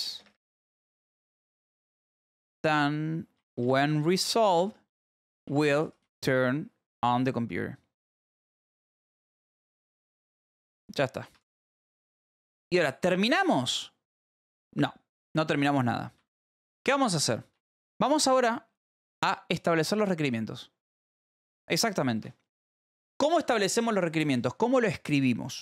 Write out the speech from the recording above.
then when resolved, will turn on the computer. Ya está. Y ahora, ¿terminamos? No, no terminamos nada. ¿Qué vamos a hacer? Vamos ahora a establecer los requerimientos. Exactamente. ¿Cómo establecemos los requerimientos? ¿Cómo lo escribimos?